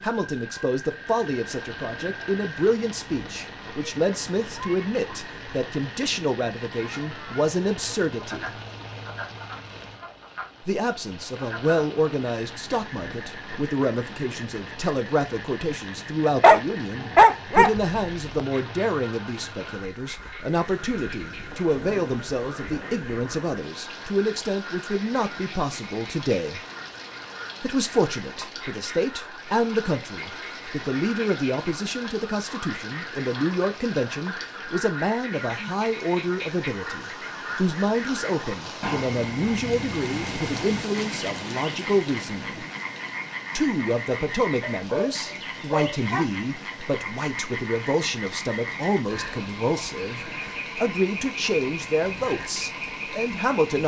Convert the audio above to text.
Hamilton exposed the folly of such a project in a brilliant speech, which led Smith to admit that conditional ratification was an absurdity. The absence of a well-organized stock market, with the ramifications of telegraphic quotations throughout the Union, put in the hands of the more daring of these speculators an opportunity to avail themselves of the ignorance of others to an extent which would not be possible today. It was fortunate for the state and the country that the leader of the opposition to the Constitution in the New York Convention was a man of a high order of ability, whose mind was open in an unusual degree to the influence of logical reasoning. Two of the Potomac members, White and Lee, but White with a revulsion of stomach almost convulsive, agreed to change their votes, and Hamilton